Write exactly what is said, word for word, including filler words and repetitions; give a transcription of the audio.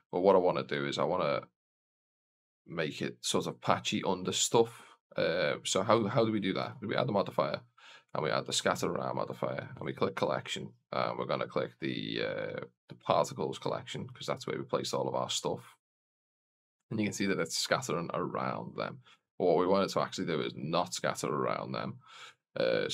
But what I want to do is I want to make it sort of patchy under stuff. Uh, so how, how do we do that? We add the modifier, and we add the scatter around modifier, and we click collection, and we're going to click the, uh, the particles collection, because that's where we place all of our stuff. And you can see that it's scattering around them. But what we wanted to actually do is not scatter around them. Uh,